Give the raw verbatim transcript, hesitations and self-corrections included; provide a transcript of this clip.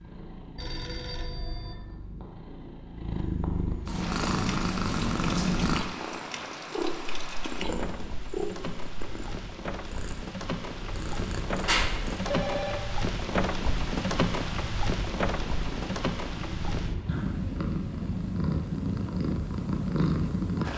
(no speech)